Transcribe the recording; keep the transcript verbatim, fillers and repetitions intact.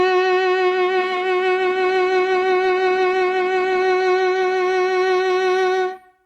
(no speech)